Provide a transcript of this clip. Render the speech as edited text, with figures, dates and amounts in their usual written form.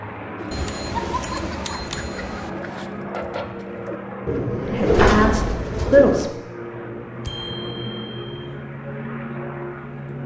Past little